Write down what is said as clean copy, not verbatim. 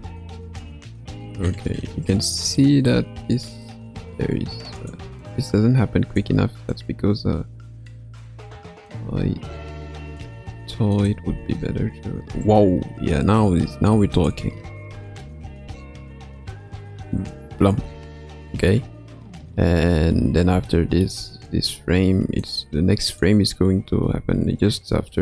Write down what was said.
Okay, you can see that this doesn't happen quick enough. That's because I thought it would be better to. Whoa, yeah, now we're talking. Plum. Okay, and then after this frame, the next frame is going to happen just after